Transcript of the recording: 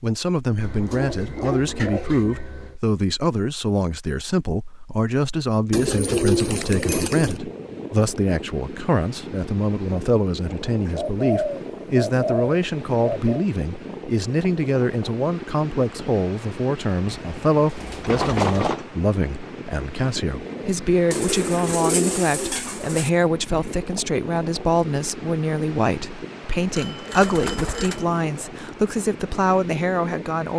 When some of them have been granted, others can be proved, though these others, so long as they are simple, are just as obvious as the principles taken for granted. Thus the actual occurrence, at the moment when Othello is entertaining his belief, is that the relation called believing is knitting together into one complex whole the four terms Othello, Desdemona, loving, and Cassio. His beard, which had grown long in neglect, and the hair which fell thick and straight round his baldness, were nearly white. Painting, ugly, with deep lines, looks as if the plough and the harrow had gone over